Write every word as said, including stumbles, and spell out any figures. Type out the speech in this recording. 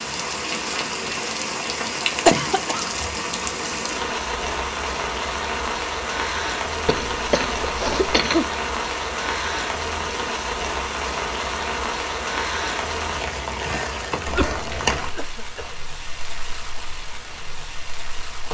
(no speech)